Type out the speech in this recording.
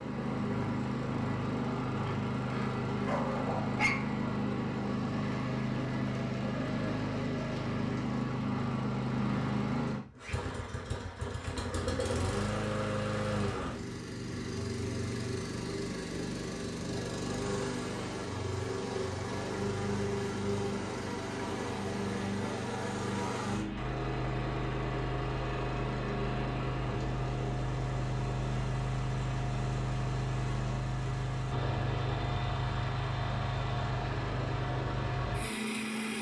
(no speech)